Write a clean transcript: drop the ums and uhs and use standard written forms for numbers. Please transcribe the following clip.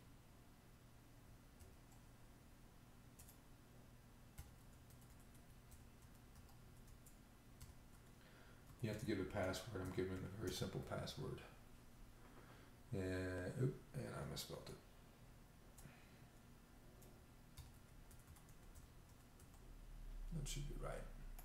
You have to give a password. I'm giving a very simple password. And I misspelled it. That should be right.